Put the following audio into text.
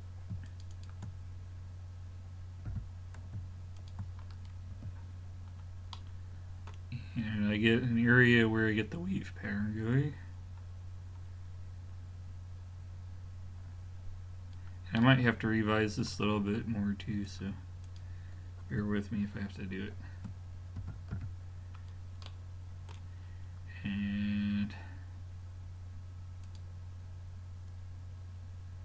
And I get an area where I get the weave pattern going. I might have to revise this a little bit more too, so bear with me if I have to do it. And